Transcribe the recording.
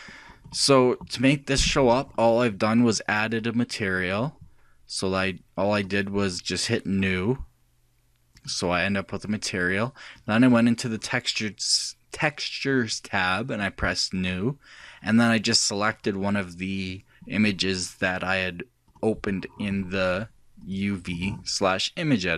So to make this show up, all I've done was added a material. So all I did was just hit new. So I end up with a material. Then I went into the textures tab and I pressed new. And then I just selected one of the images that I had opened in the UV/image editor.